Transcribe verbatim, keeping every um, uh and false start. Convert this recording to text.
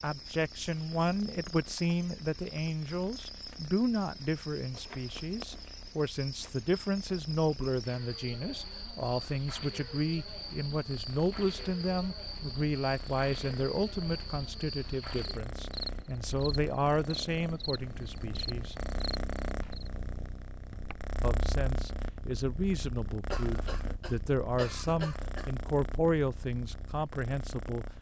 Objection one. It would seem that the angels do not differ in species, for since the difference is nobler than the genus, all things which agree in what is noblest in them agree likewise in their ultimate constitutive difference, and so they are the same according to species. Of sense is a reasonable proof that there are some incorporeal things comprehensible